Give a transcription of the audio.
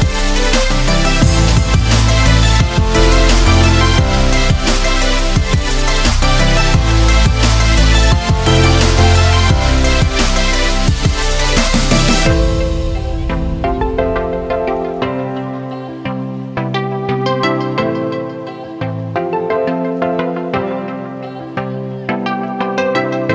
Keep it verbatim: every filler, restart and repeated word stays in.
(no speech)